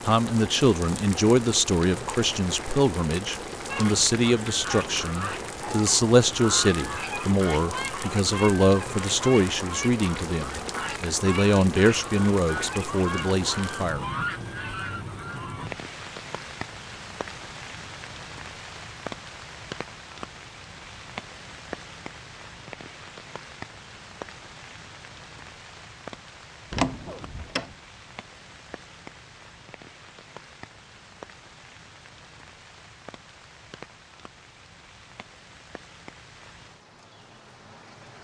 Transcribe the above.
Tom and the children enjoyed the story of Christian's pilgrimage from the city of destruction to the celestial city, the more because of her love for the story she was reading to them as they lay on bearskin rugs before the blazing fire.